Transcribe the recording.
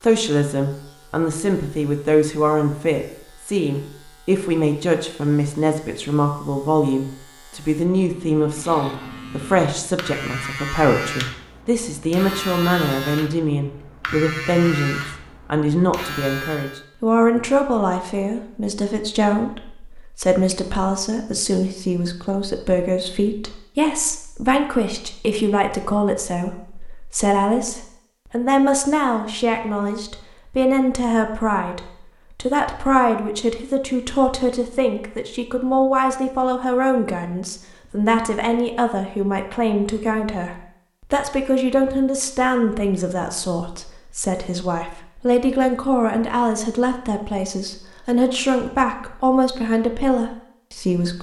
Socialism and the sympathy with those who are unfit seem, if we may judge from Miss Nesbit's remarkable volume, to be the new theme of song, the fresh subject matter for poetry. This is the immature manner of Endymion, with a vengeance, and is not to be encouraged. "You are in trouble, I fear, Mr. Fitzgerald," said Mr. Palliser as soon as he was close at Burgo's feet. "Yes, vanquished, if you like to call it so," said Alice. "And there must now," she acknowledged, "be an end to her pride, to that pride which had hitherto taught her to think that she could more wisely follow her own guidance than that of any other who might claim to guide her." "That's because you don't understand things of that sort," said his wife. Lady Glencora and Alice had left their places, and had shrunk back almost behind a pillar. She was